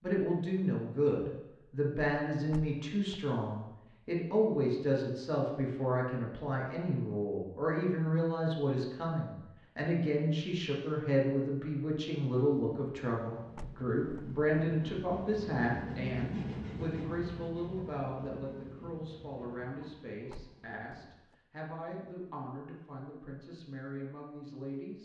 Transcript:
but it will do no good. The bad is in me too strong. It always does itself before I can apply any rule or even realize what is coming. And again she shook her head with a bewitching little look of trouble. Brandon took off his hat and, with a graceful little bow that let the curls fall around his face, asked, "Have I the honor to find the Princess Mary among these ladies?"